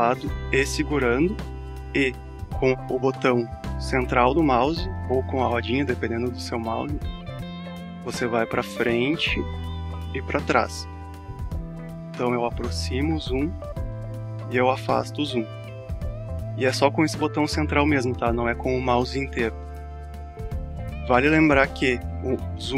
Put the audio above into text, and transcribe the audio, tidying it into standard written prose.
lado e segurando, e com o botão central do mouse, ou com a rodinha, dependendo do seu mouse, você vai para frente e para trás. Então eu aproximo o zoom e eu afasto o zoom. E é só com esse botão central mesmo, tá? Não é com o mouse inteiro. Vale lembrar que o zoom